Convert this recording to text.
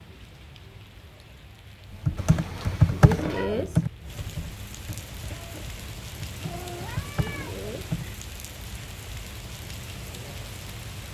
This is